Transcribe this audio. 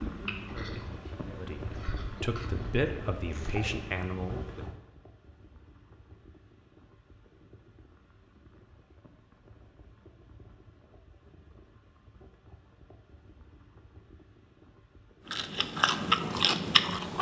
Melody took the bit of the impatient animal with